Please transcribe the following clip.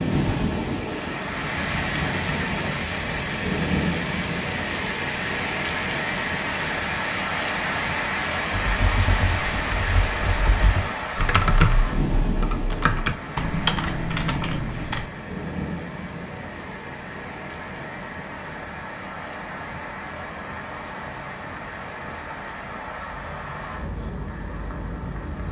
(no speech)